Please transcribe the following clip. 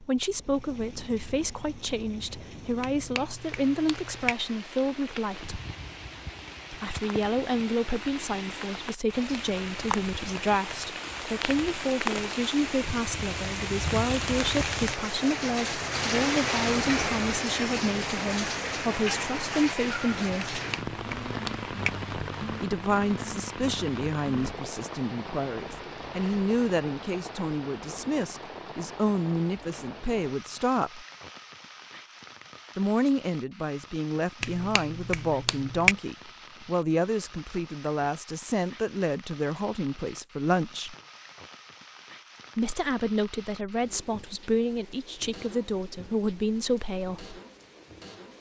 When she spoke of it, her face quite changed, her eyes lost their indolent expression and filled with light. After the yellow envelope had been signed for, it was taken to Jane, to whom it was addressed. There came before her a vision of her past lover, with his wild worship, his passionate love, of all the vows and promises she had made to him, of his trust and faith in her. He divined the suspicion behind these persistent inquiries, and he knew that in case Tony were dismissed, his own munificent pay would stop. The morning ended by his being left behind with a balking donkey, while the others completed the last ascent that led to their halting place for lunch. Mr. Abbott noted that a red spot was burning in each cheek of the daughter who had been so pale.